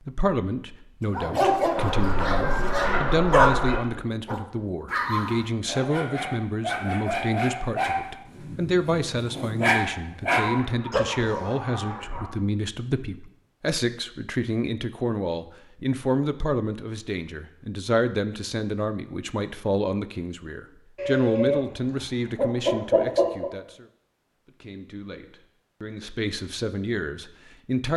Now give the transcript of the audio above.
The Parliament, no doubt, continued the war, had done wisely on the commencement of the war in engaging several of its members in the most dangerous parts of it, and thereby satisfying the nation that they intended to share all hazards with the meanest of the people. Essex, retreating into Cornwall, informed the Parliament of his danger, and desired them to send an army which might fall on the king's rear. General Middleton received a commission to execute that service, but came too late. During the space of 7 years, entire